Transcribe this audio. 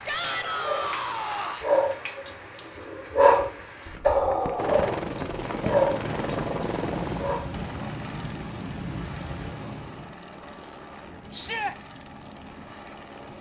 Shit!